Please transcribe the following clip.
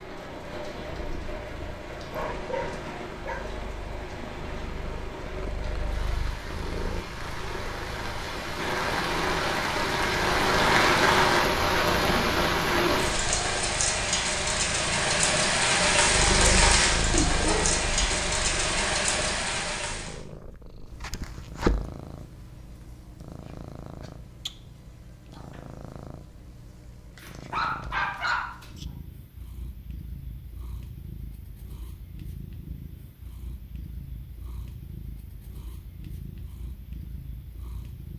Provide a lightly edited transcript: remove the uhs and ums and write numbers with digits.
(no speech)